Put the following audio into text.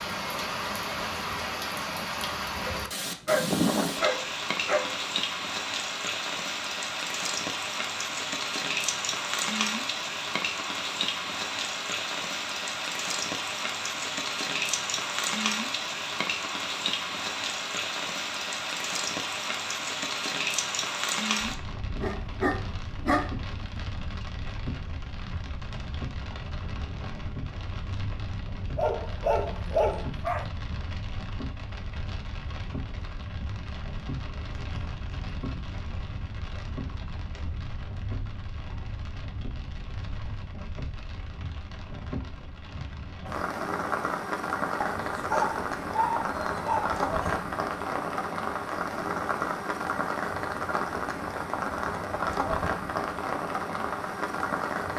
(no speech)